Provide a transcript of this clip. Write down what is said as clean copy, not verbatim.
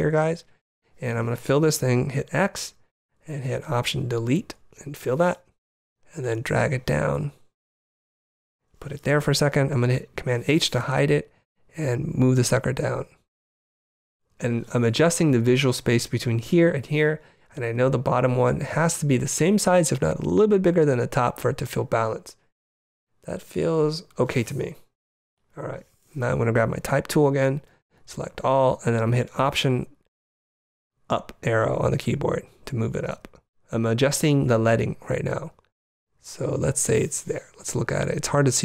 here, guys. And I'm going to fill this thing, hit X, and hit Option Delete, and fill that. And then drag it down. Put it there for a second. I'm going to hit Command H to hide it, and move the sucker down. And I'm adjusting the visual space between here and here. And I know the bottom one has to be the same size, if not a little bit bigger than the top, for it to feel balanced. That feels okay to me. All right, now I'm going to grab my type tool again, select all, and then I'm going to hit Option up arrow on the keyboard to move it up. I'm adjusting the leading right now. So let's say it's there. Let's look at it. It's hard to see